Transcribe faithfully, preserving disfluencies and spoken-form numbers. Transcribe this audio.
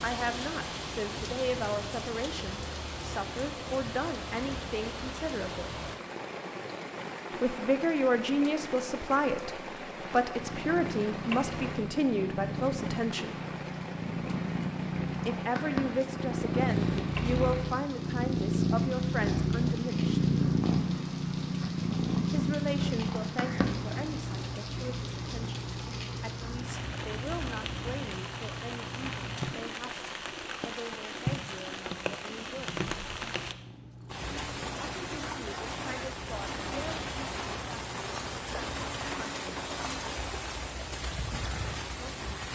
I have not, since the day of our separation, suffered or done anything considerable. With vigor your genius will supply it, but its purity must be continued by close attention. If ever you visit us again, you will find the kindness of your friends undiminished. His relations will thank you for any sign of gratuitous attention. At least, they will not blame you for any evil that may happen, for they may beg your luck for any good. Let me give to you this kind of thought very easily practiced, and which I am confident will succeed. Don't weep.